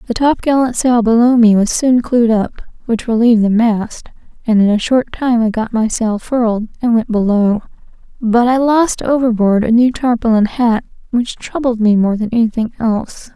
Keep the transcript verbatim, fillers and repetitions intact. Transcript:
The topgallant sail below me was soon clewed up, which relieved the mast, and in a short time I got my sail furled and went below. But I lost overboard a new tarpaulin hat, which troubled me more than anything else.